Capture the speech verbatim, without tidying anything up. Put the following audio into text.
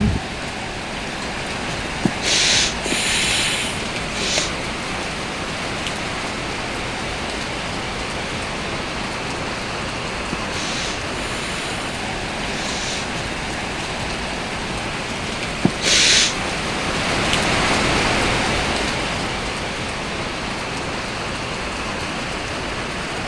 (no speech)